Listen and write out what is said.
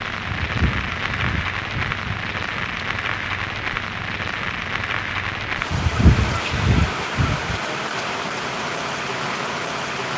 (no speech)